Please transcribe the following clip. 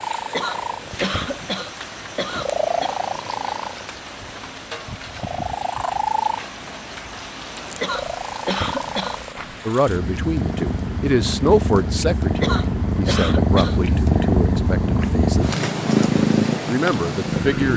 The rudder between the two. "It is Snowford's secretary," he said abruptly to the two expectant faces. "Remember that the figure